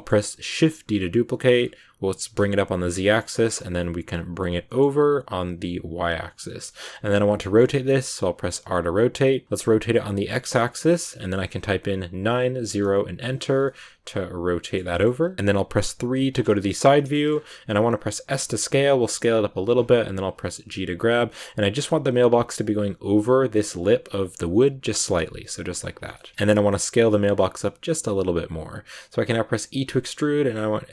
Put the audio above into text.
Press Shift D to duplicate. Let's bring it up on the Z-axis, and then we can bring it over on the Y-axis. And then I want to rotate this, so I'll press R to rotate. Let's rotate it on the X-axis, and then I can type in 9, 0, and enter to rotate that over. And then I'll press 3 to go to the side view, and I want to press S to scale. We'll scale it up a little bit, and then I'll press G to grab. And I just want the mailbox to be going over this lip of the wood just slightly, so just like that. And then I want to scale the mailbox up just a little bit more. So I can now press E to extrude, and I want